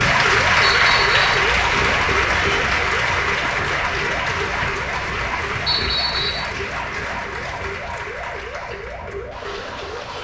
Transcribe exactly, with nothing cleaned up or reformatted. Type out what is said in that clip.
(no speech)